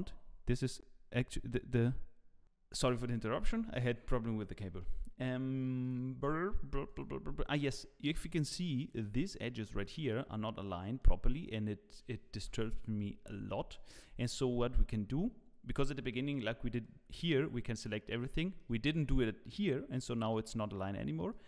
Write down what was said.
This is actually sorry for the interruption. I had problem with the cable. Yes, if you can see, these edges right here are not aligned properly, and it disturbs me a lot. And so what we can do, because at the beginning, like we did here, we can select everything. We didn't do it here, and so now it's not aligned anymore.